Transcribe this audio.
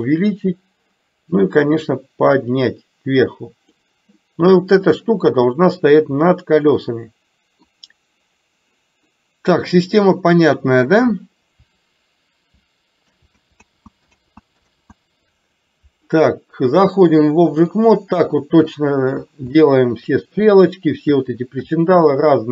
увеличить, ну и, конечно, поднять кверху. Ну и вот эта штука должна стоять над колесами. Так, система понятная, да? Так, заходим в Object Mode, так вот точно делаем все стрелочки, все вот эти причиндалы разные.